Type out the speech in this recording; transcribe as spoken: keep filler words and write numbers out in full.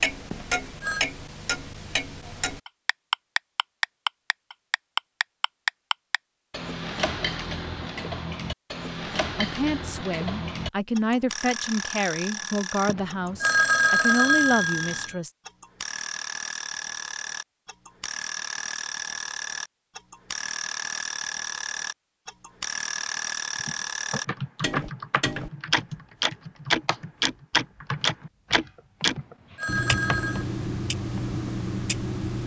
I can't swim, I can neither fetch and carry, nor guard the house. I can only love you, mistress.